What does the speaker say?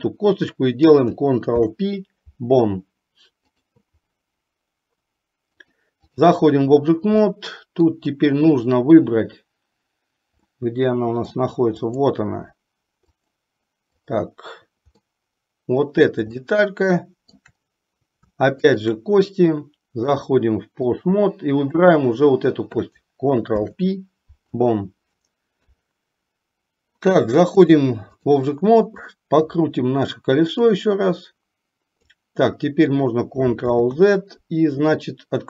эту косточку и делаем Ctrl-P, Bone. Заходим в Object Mode. Тут теперь нужно выбрать, где она у нас находится. Вот она. Так. Вот эта деталька. Опять же кости. Заходим в Pose Mode и выбираем уже вот эту кость. Ctrl-P, Bone. Так, заходим в Object Mode. Покрутим наше колесо еще раз. Так, теперь можно Ctrl-Z и, значит, открыть.